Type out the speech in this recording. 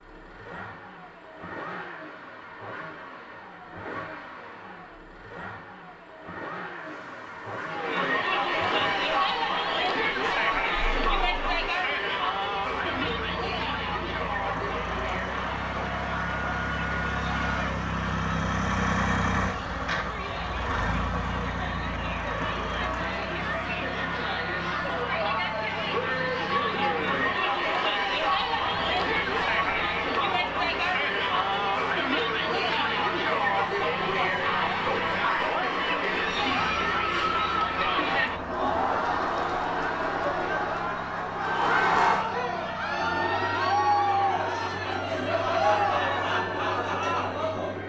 (no speech)